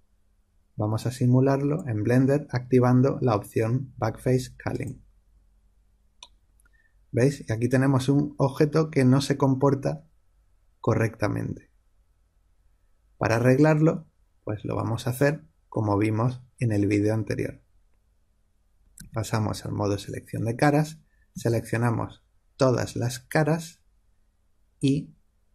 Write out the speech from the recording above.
Vamos a simularlo en Blender activando la opción Backface Culling. ¿Veis? Y aquí tenemos un objeto que no se comporta correctamente. Para arreglarlo, pues lo vamos a hacer como vimos en el vídeo anterior. Pasamos al modo selección de caras, seleccionamos todas las caras y